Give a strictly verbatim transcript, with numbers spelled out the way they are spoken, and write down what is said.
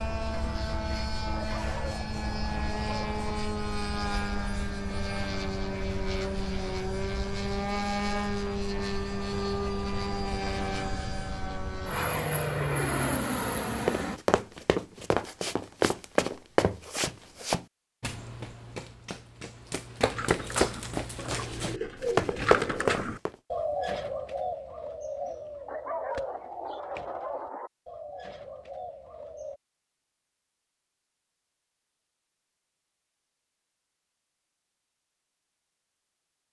(no speech)